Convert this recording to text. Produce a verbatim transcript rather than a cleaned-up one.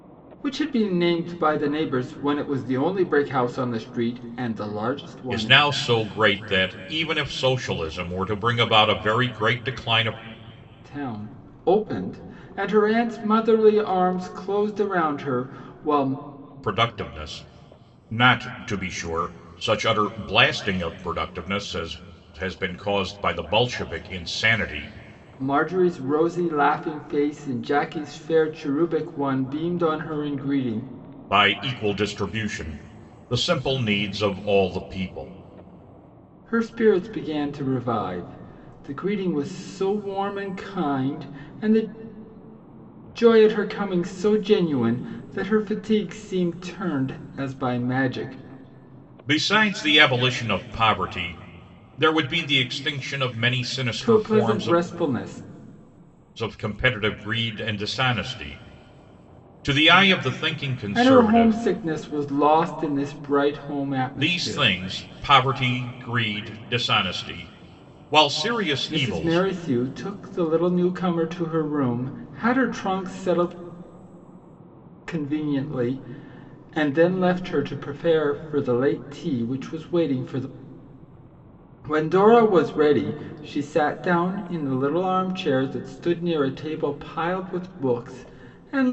which had been named by the neighbors when it was the only brick house on the street and the largest one, is now so great that even if socialism were to bring about a very great decline of town, opened, and her aunt's motherly arms closed around her while productiveness, not, to be sure, such utter blasting of productiveness as has been caused by the Bolshevik insanity. Marjorie's rosy, laughing face and Jackie's fair, cherubic one beamed on her in greeting. By equal distribution, the simple needs of all the people. Her spirits began to revive. The greeting was so warm and kind, and the joy at her coming so genuine, that her fatigue seemed turned as by magic. Besides the abolition of poverty, there would be the extinction of many sinister forms of restfulness, of competitive greed and dishonesty. To the eye of the thinking conservative, and her homesickness was lost in this bright home atmosphere. These things, poverty, greed, dishonesty, while serious Missus evils... Missus Merrithew took the little newcomer to her room, had her trunk settled conveniently, and then left her to prepare for the late tea which was waiting for the... When Dora was ready, she sat down in the little armchair that stood near a table piled with books,